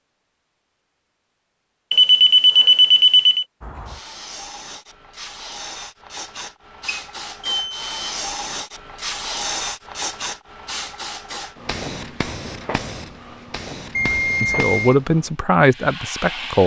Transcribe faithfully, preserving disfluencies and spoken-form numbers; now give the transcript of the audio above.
Until would have been surprised at the spectacle